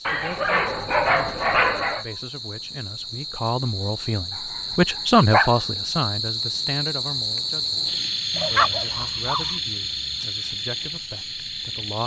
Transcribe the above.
Both causes and consequences, the basis of which in us we call the moral feeling, which some have falsely assigned as the standard of our moral judgment, whereas it must rather be viewed as the subjective effect that the law